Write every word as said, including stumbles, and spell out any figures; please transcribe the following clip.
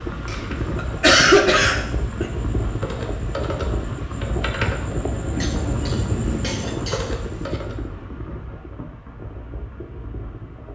(no speech)